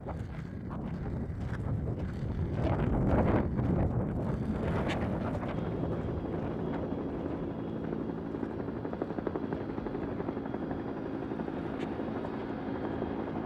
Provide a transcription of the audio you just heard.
(no speech)